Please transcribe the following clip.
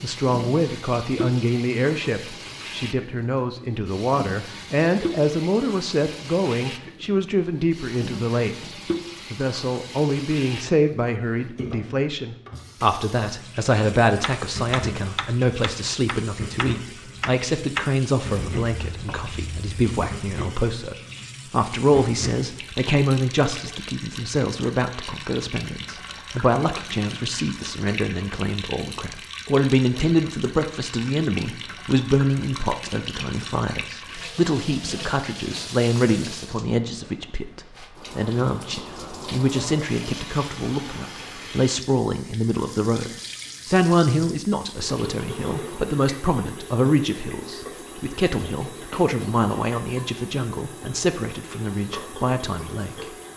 The strong wind caught the ungainly airship. She dipped her nose into the water, and as the motor was set going, she was driven deeper into the lake, the vessel only being saved by hurried deflation. After that, as I had a bad attack of sciatica and no place to sleep and nothing to eat, I accepted Crane's offer of a blanket and coffee at his bivouac near El Poso. After all, he says, they came only just as the Cubans themselves were about to conquer the Spaniards, and by a lucky chance received the surrender and then claimed all the credit. What had been intended for the breakfast of the enemy was burning in pots over tiny fires. Little heaps of cartridges lay in readiness upon the edges of each pit, and an armchair, in which a sentry had kept a comfortable lookout, lay sprawling in the middle of the road. San Juan Hill is not a solitary hill, but the most prominent of a ridge of hills, with Kettle Hill a quarter of a mile away on the edge of the jungle and separated from the ridge by a tiny lake.